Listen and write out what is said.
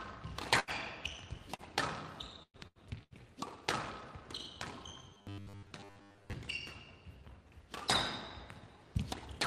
(no speech)